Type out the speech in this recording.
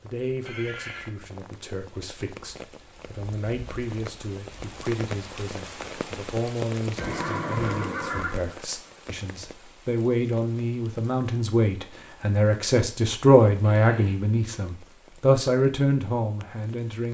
The day for the execution of the Turk was fixed, but on the night previous to it he quitted his prison, and before morning was distant many leagues from Perseus. They weighed on me with a mountain's weight, and their excess destroyed my agony beneath them. Thus I returned home, and entering